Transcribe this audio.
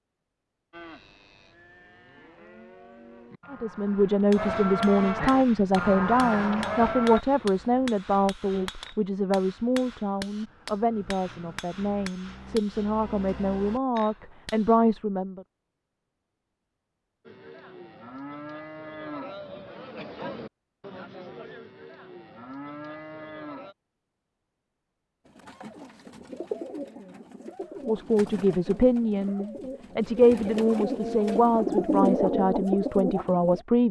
Desmond which I noticed in this morning's Times as I came down. Nothing whatever is known at Barthorpe, which is a very small town, of any person of that name. Simpson Harker made no remark, and Bryce remembered. Was called to give his opinion, and he gave it in almost the same words which Bryce had heard him use 24 hours previously.